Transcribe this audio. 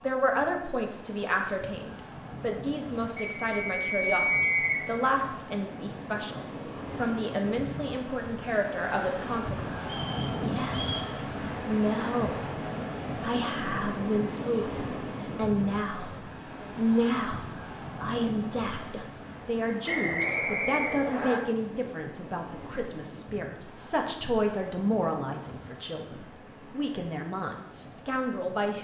There were other points to be ascertained, but these most excited my curiosity, the last and especial, from the immensely important character of its consequences. Yes, no, I have been sleeping, and now, I am dead. They are Jews, but that doesn't make any difference about the Christmas spirit. Such toys are demoralizing for children. Weaken their minds. Scoundrel by